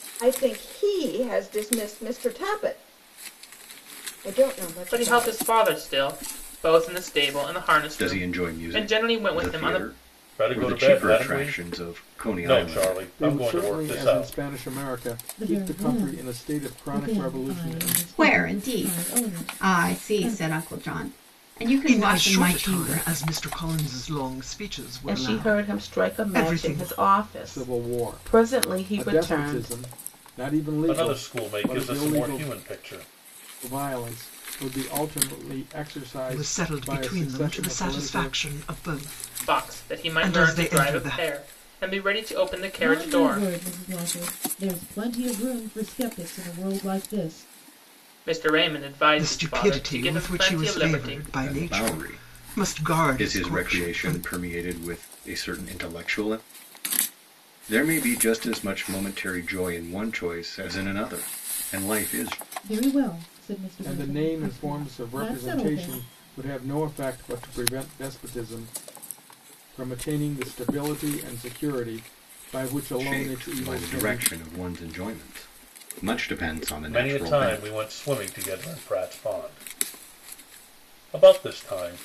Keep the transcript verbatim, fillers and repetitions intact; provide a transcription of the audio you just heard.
I think he has dismissed Mister Tappet. I don't know much. But he helped his father still, both in the stable and the harness room. Does he enjoy music? And generally went with him on the... Try to go to the bed, cheaper attractions of Coney no, Island. No, Charlie. I'm going to work this as out. In Spanish America, keep the country in a state of chronic revolution. Where, indeed? Ah, I see, said Uncle John. And you can in watch in my chamber. As Mister Collins's long speeches were. And she heard him strike a match Everything. in his office. Civil War. Presently he a returned. Not even legal. Another schoolmate gives us a more human picture. Violence would be ultimately exercised. It was settled between them to the satisfaction of both. Box that he might and learn to drive a pair and be ready to open the carriage Not door. Word, Missus Walker. There's plenty of room for skeptics in a world like this. Mister Raymond advised the stupidity his father to give with which he was favored by nature Bowery. must guard Is his, his recreation permeated with a certain intellectual? There may be just as much momentary joy in one choice as in another, and life is. Very well, said Mister And Wilson. The name and forms of representation would have no effect but to prevent despotism from attaining the stability and security by which alone its evil by the direction of one's enjoyment. Much depends on the Many natural Many a time we went swimming together in Pratt's Pond. About this time,